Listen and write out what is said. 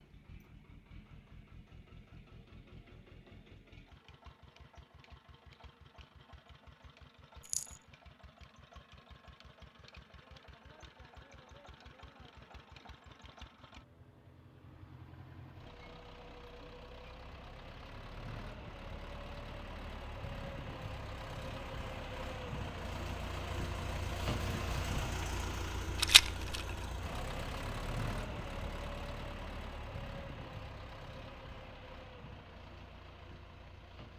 (no speech)